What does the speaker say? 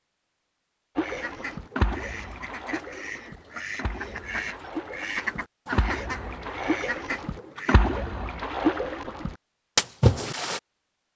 (no speech)